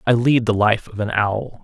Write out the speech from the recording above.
I lead the life of an owl.